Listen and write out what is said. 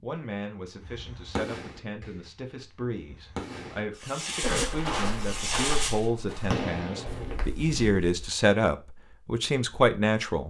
One man was sufficient to set up a tent in the stiffest breeze. I have come to the conclusion that the fewer poles a tent has, the easier it is to set up, which seems quite natural.